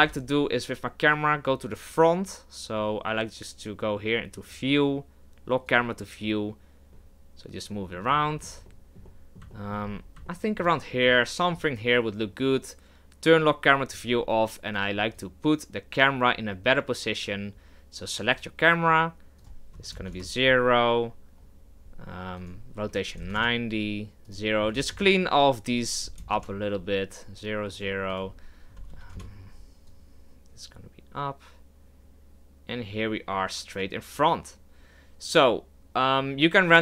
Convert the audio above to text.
I like to do is with my camera go to the front. So I like just to go here into view, lock camera to view. So just move it around. I think around here, something here would look good. Turn lock camera to view off, and I like to put the camera in a better position. So select your camera. It's gonna be 0. Rotation 90, 0. Just clean off these up a little bit. 0, 0. It's gonna be up. And here we are straight in front. So you can render